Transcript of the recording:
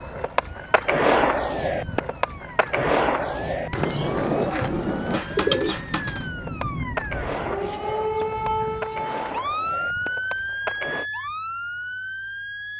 (no speech)